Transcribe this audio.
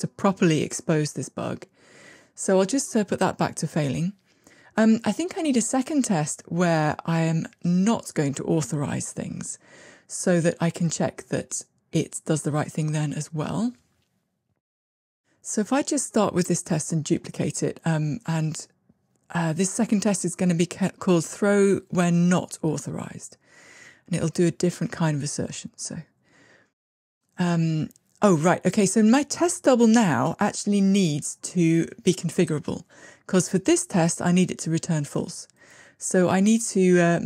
to properly expose this bug. So I'll just put that back to failing. I think I need a second test where I am not going to authorize things so that I can check that it does the right thing then as well. So if I just start with this test and duplicate it, this second test is going to be called throw when not authorized. And it'll do a different kind of assertion. So, oh, right. Okay. So my test double now actually needs to be configurable because for this test, I need it to return false. So I need to